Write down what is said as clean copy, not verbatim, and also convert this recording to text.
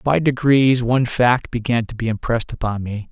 By degrees, one fact began to be impressed upon me.